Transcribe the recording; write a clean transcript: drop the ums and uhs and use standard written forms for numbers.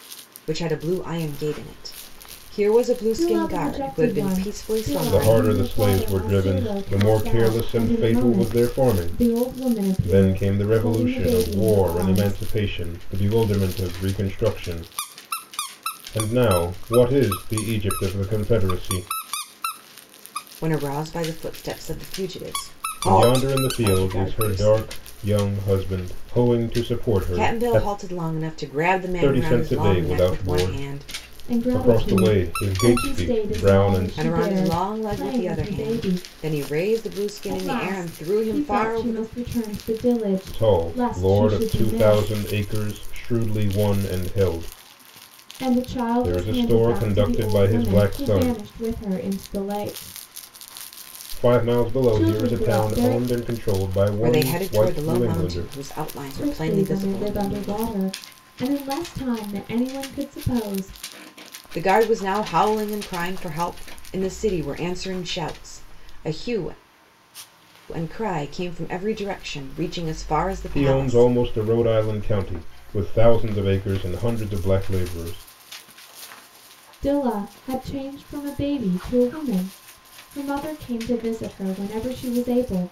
which had a blue iron gate in it. Here was a blue-skinned guard who had been peacefully slumbering. The harder the slaves were driven, the more careless and fatal was their farming. Then came the revolution of war and emancipation, the bewilderment of Reconstruction. And now, what is the Egypt of the Confederacy? When aroused by the footsteps of the fugitives. And yonder in the field is her dark, young husband, hoeing to support her. Captain Bill halted long enough to grab the man around his long neck with one hand. Across the way is Gatesby, brown and around his long leg with the other hand. Then he raised the blue skin in the air and threw him far over the village. Tall, lord of 2,000 acres, shrewdly won and held. And the child there is a store conducted by his black son. With her into the lake. 5 miles below here is a town owned and controlled by one white New Englander, whose outlines were plainly visible. Live underwater, and in less time than anyone could suppose. The guard was now howling and crying for help. In the city were answering shouts. A hue and cry came from every direction, reaching as far as the palace. He owns almost a Rhode Island county, with thousands of acres and hundreds of black laborers. Dilla had changed from a baby to a woman. Her mother came to visit her whenever she was able,